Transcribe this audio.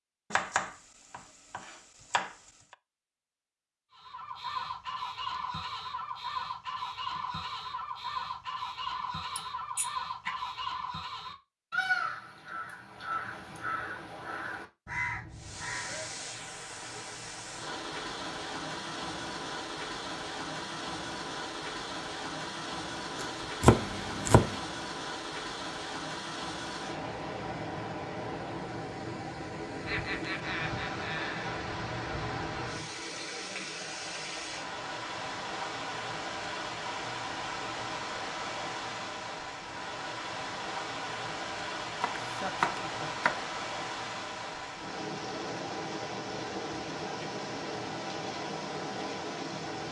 (no speech)